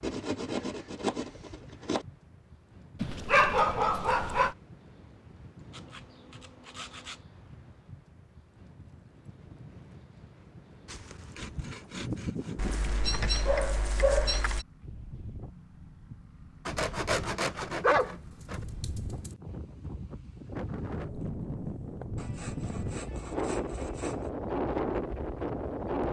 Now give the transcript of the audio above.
(no speech)